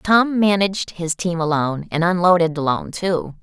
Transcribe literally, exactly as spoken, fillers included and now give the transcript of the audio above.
Tom managed his team alone and unloaded alone too.